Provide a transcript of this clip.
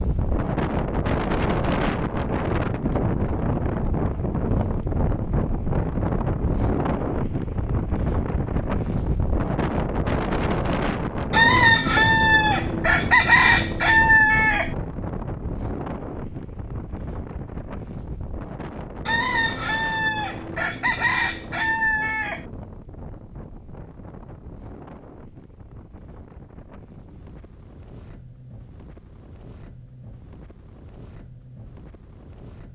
(no speech)